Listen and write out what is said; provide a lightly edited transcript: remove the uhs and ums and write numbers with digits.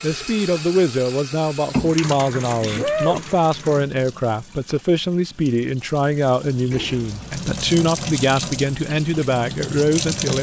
The speed of the Wizard was now about 40 miles an hour, not fast for an aircraft, but sufficiently speedy in trying out a new machine. As the tune of the gas began to enter the bag, it rose until